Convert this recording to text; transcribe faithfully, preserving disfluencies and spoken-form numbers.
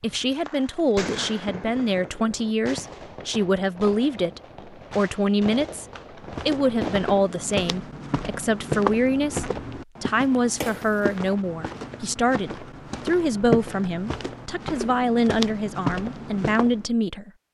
If she had been told that she had been there twenty years, she would have believed it. Or twenty minutes, it would have been all the same. Except for weariness, time was for her no more. He started, threw his bow from him, tucked his violin under his arm, and bounded to meet her.